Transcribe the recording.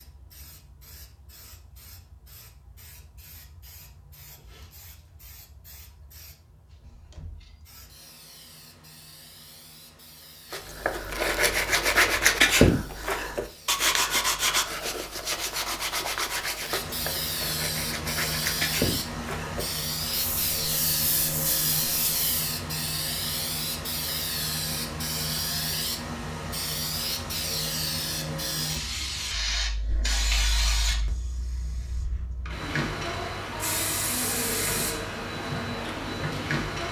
(no speech)